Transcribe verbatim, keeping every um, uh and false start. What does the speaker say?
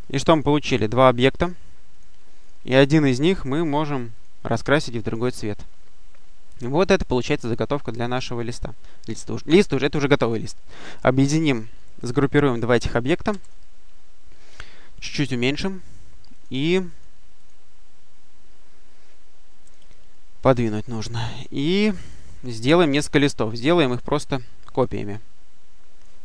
И что мы получили? Два объекта. И один из них мы можем раскрасить в другой цвет. Вот это получается заготовка для нашего листа. Лист, лист уже, это уже готовый лист. Объединим, сгруппируем два этих объекта. Чуть-чуть уменьшим. И подвинуть нужно. И сделаем несколько листов. Сделаем их просто копиями.